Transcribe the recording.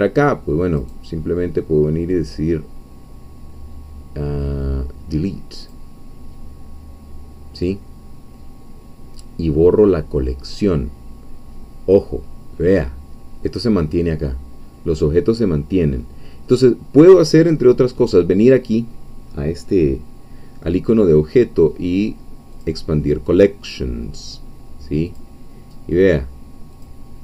acá, pues bueno, simplemente puedo venir y decir delete, ¿sí? Y borro la colección. Ojo, vea, esto se mantiene acá, los objetos se mantienen. Entonces puedo hacer, entre otras cosas, venir aquí al icono de objeto y expandir collections, ¿sí? Y vea,